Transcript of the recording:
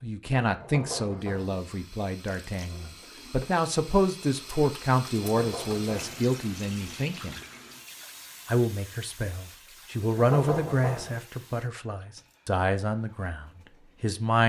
"You cannot think so, dear love," replied D'Artagnan. "But now suppose this poor Count de Wardes were less guilty than you think him." "I will make her spell. She will run over the grass after butterflies, his eyes on the ground, his mind